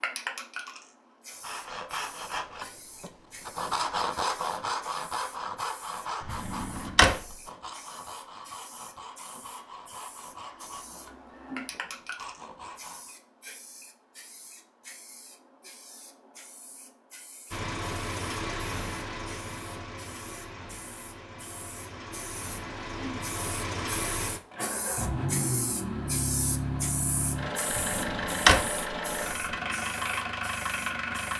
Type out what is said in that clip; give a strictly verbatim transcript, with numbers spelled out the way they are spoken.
(no speech)